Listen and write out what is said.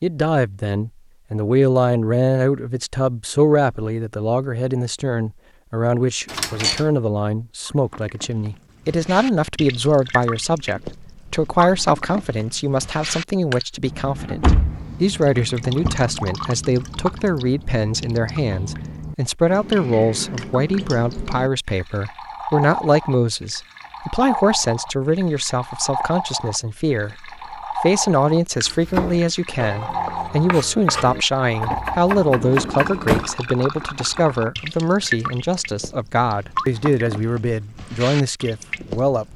It dived then, and the whale line ran out of its tub so rapidly that the loggerhead in the stern, around which was a turn of the line, smoked like a chimney. It is not enough to be absorbed by your subject. To acquire self-confidence, you must have something in which to be confident. These writers of the New Testament, as they took their reed pens in their hands and spread out their rolls of whitey-brown papyrus paper, were not like Moses. Apply horse sense to ridding yourself of self-consciousness and fear. Face an audience as frequently as you can, and you will soon stop shying. How little those clever Greeks had been able to discover of the mercy and justice of God. We did as we were bid, drawing the skiff well up